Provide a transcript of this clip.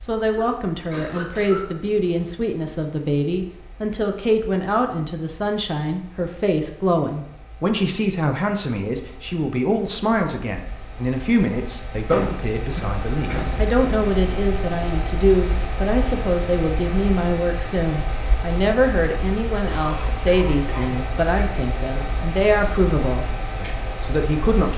So they welcomed her and praised the beauty and sweetness of the baby, until Kate went out into the sunshine, her face glowing. When she sees how handsome he is, she will be all smiles again. And in a few minutes they both appeared beside the leaf. I don't know what it is that I am to do, but I suppose they will give me my work soon. I never heard anyone else say these things, but I think them, and they are provable. So that he could not